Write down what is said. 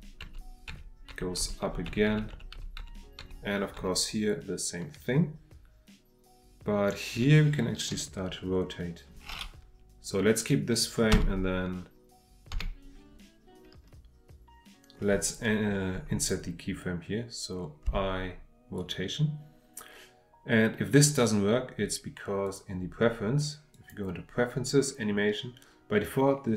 goes up again. And of course here the same thing. But here we can actually start to rotate. So let's keep this frame and then let's insert the keyframe here. So I rotation. And if this doesn't work, it's because in the preference, if you go into preferences, animation, by default